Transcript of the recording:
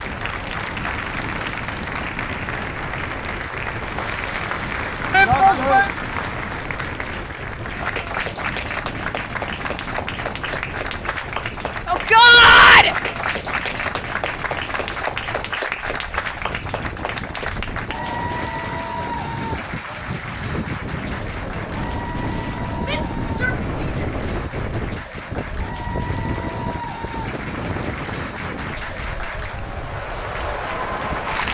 Oh, God!